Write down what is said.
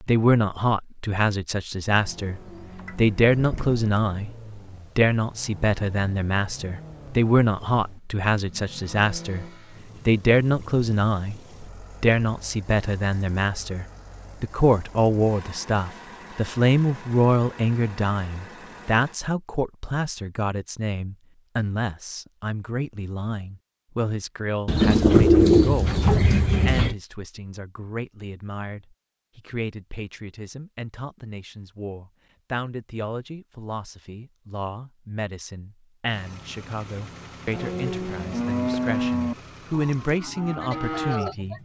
They were not hot to hazard such disaster. They dared not close an eye, dare not see better than their master. They were not hot to hazard such disaster. They dared not close an eye, dare not see better than their master. The court all wore the stuff, the flame of royal anger dying. That's how court plaster got its name, unless I'm greatly lying. Well, his grill has plating of gold, and his twistings are greatly admired. He created patriotism and taught the nation's war, founded theology, philosophy, law, medicine, and Chicago. Greater enterprise than discretion, who in embracing an opportunity